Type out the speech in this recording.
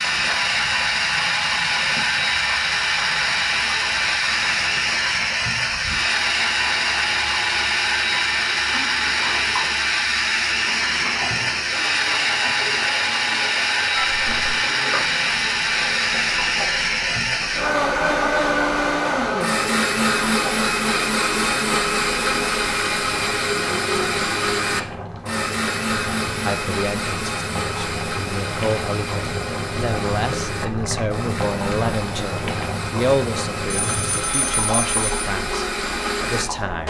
Nevertheless, in this home were born 11 children, the oldest of whom was the future Marshal of France. At this time,